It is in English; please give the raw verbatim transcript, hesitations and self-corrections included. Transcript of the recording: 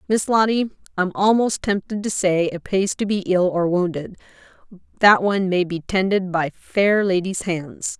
Miss Lottie, I'm almost tempted to say it pays to be ill or wounded. That one may be tended by fair ladies' hands.